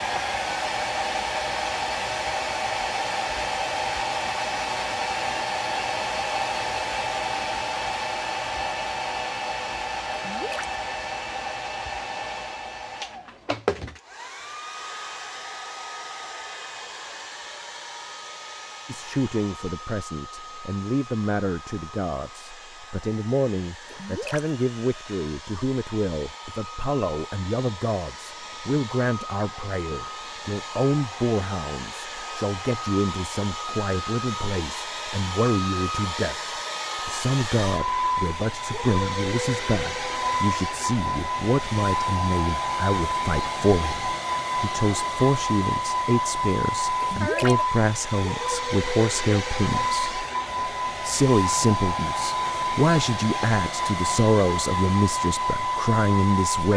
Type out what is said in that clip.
Shooting for the present and leave the matter to the gods. But in the morning, let heaven give victory to whom it will. If Apollo and the other gods will grant our prayer, your own boarhounds shall get you into some quiet little place and worry you to death. Some god will but to bring Ulysses back. You should see with what might and main I would fight for him. He chose 4 shields, 8 spears, and 4 brass helmets with horsehair plumes. Silly simpletons, why should you add to the sorrows of your mistress by crying in this way?